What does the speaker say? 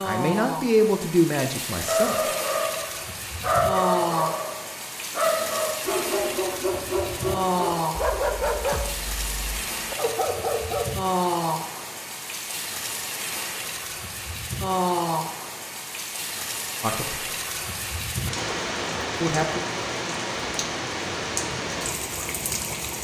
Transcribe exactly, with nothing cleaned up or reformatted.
I may not be able to do magic myself. Okay. What happened?